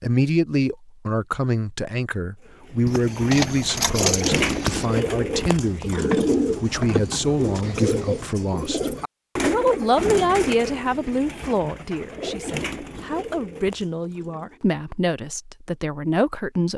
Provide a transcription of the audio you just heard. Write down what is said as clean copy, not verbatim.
Immediately on our coming to anchor, we were agreeably surprised to find our tinder here, which we had so long given up for lost. What a lovely idea to have a blue floor, dear, she said. How original you are. Mab noticed that there were no curtains